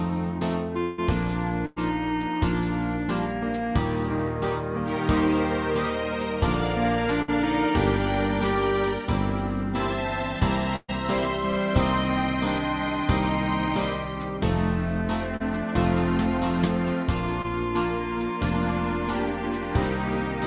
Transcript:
(no speech)